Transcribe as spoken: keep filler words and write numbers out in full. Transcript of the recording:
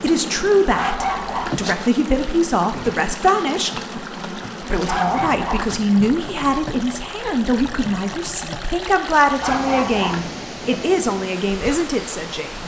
It is true that, directly he bit a piece off, the rest vanished. But it was all right, because he knew he had it in his hand, though he could neither see. Pink, I'm glad it's only a game. It is only a game, isn't it? Said Jane.